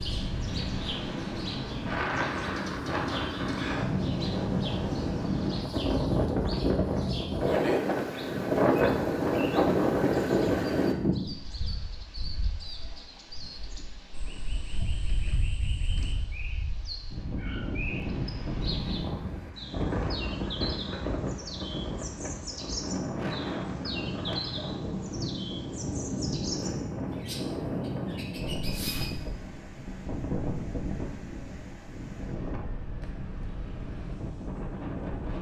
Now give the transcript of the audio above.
(no speech)